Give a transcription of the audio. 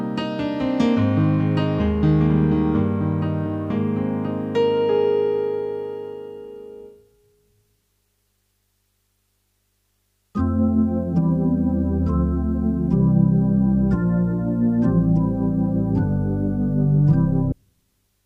(no speech)